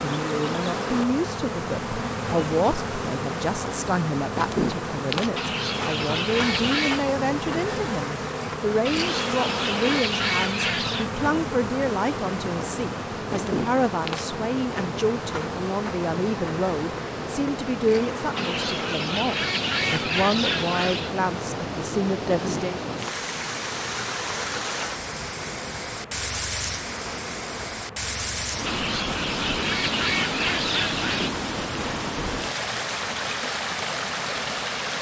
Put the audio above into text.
Fiorina never been used to the whip, or what may have just stung him at that particular minute. A wandering demon may have entered into him. The reins dropped from William's hands. He clung for dear life on to his seat, as the caravan, swaying and jolting along the uneven road, seemed to be doing its utmost to fling him off. With one wild glance at the scene of devastation,